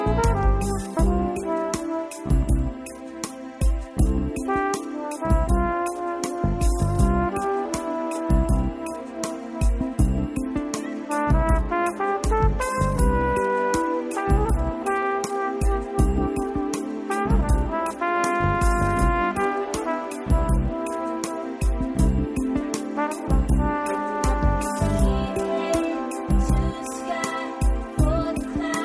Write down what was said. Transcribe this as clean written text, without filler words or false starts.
(no speech)